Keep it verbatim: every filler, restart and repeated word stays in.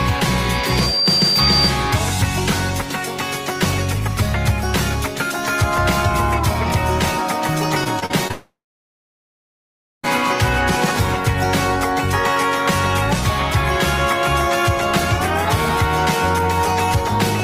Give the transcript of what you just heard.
(no speech)